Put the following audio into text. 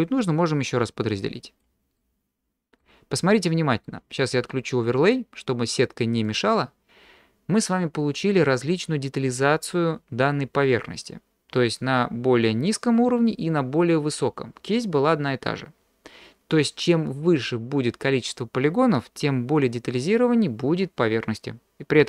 нужно, можем еще раз подразделить. Посмотрите внимательно. Сейчас я отключу оверлей, чтобы сетка не мешала. Мы с вами получили различную детализацию данной поверхности. То есть на более низком уровне и на более высоком. Кисть была одна и та же. То есть чем выше будет количество полигонов, тем более детализированнее будет поверхности. И при этом